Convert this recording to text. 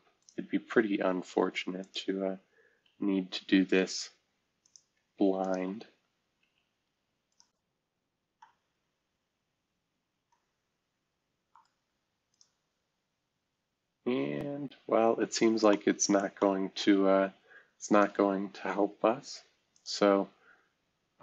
it'd be pretty unfortunate to need to do this blind. And well, it seems like it's not going to help us. So